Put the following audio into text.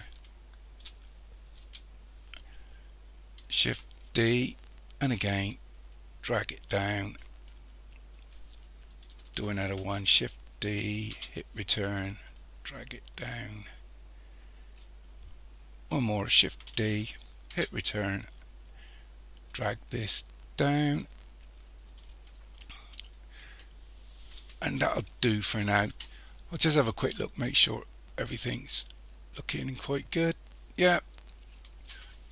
Shift D, and again drag it down, do another one, Shift D, hit return, drag it down, one more, Shift D, hit return, drag this down, and that'll do for now. I'll just have a quick look, make sure everything's looking quite good. Yeah,